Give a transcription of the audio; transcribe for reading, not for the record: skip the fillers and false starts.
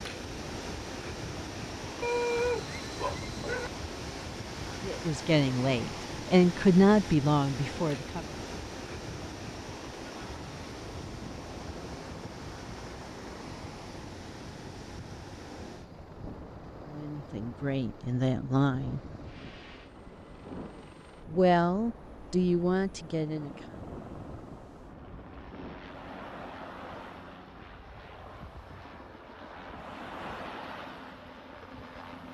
It was getting late, and could not be long before the cover. Anything great in that line. Well, do you want to get in a car?